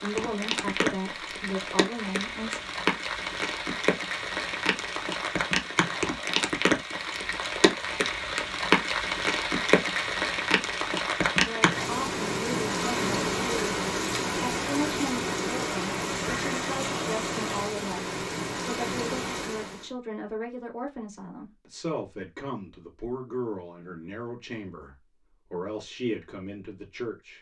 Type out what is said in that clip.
and the woman after that lived all alone and children of a regular orphan asylum. Itself had come to the poor girl in her narrow chamber, or else she had come into the church.